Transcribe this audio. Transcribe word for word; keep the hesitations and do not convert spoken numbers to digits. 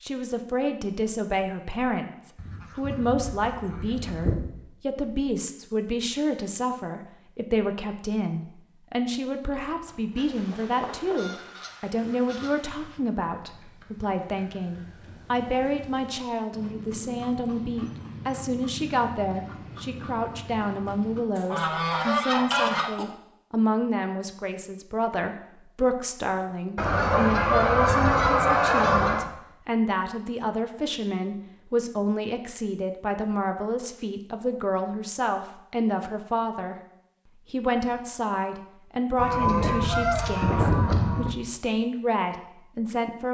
She was afraid to disobey her parents, who would most likely beat her, yet the beasts would be sure to suffer if they were kept in, and she would perhaps be beaten for that too. "I don't know what you are talking about," replied Thanking. "I buried my child under the sand on the beach." As soon as she got there, she crouched down among the willows and sang softly. Among them was Grace's brother, Brook's Darling, and the heroism of his achievement and that of the other fishermen was only exceeded by the marvelous feat of the girl herself and of her father. He went outside and brought in two sheepskins, which he stained red and sent for